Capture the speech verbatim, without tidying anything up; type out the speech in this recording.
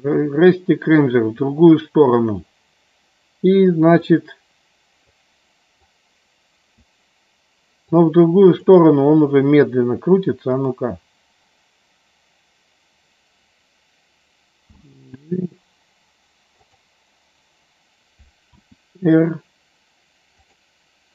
Рести Крензер в другую сторону. И, значит, но в другую сторону он уже медленно крутится. А ну-ка. R.